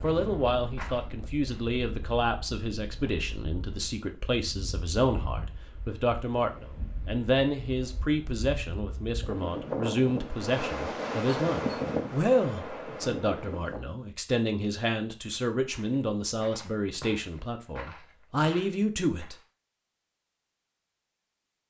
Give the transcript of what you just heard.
For a little while he thought confusedly of the collapse of his expedition into the secret places of his own heart with Dr. Martineau, and then his prepossession with Miss Grammont resumed possession of his mind. "Well," said Dr. Martineau, extending his hand to Sir Richmond on the Salisbury station platform, "I leave you to it."